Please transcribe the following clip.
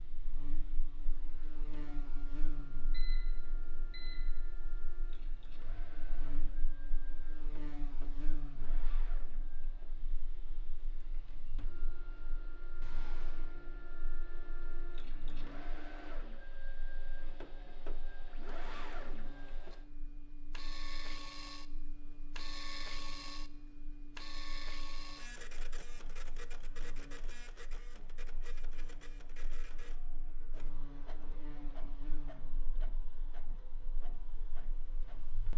(no speech)